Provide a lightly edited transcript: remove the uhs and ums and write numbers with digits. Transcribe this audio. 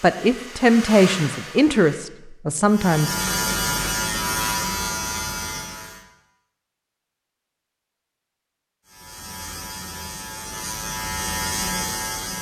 But if temptations of interest are sometimes